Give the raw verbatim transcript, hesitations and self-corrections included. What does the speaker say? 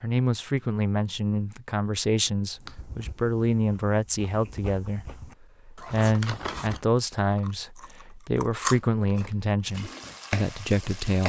Her name was frequently mentioned in the conversations which Bertolini and Verezzi held together, and, at those times, they were frequently in contention. That dejected tale